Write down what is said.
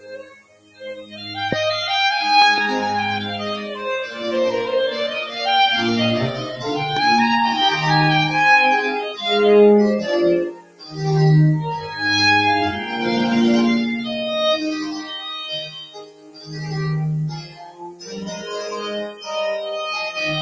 (no speech)